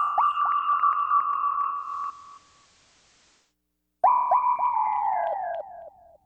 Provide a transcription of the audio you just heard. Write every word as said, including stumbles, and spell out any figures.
(no speech)